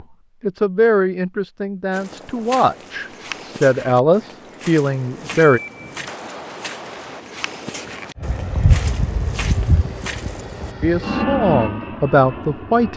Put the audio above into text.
"It's a very interesting dance to watch," said Alice, feeling very a song about the white